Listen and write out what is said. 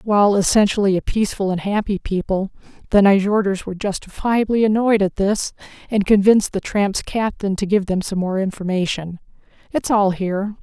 While essentially a peaceful and happy people, the Nyjorders were justifiably annoyed at this and convinced the tramp's captain to give them some more information. It's all here,